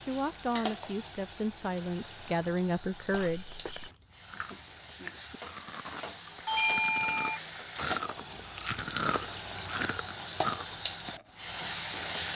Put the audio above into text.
She walked on a few steps in silence, gathering up her courage.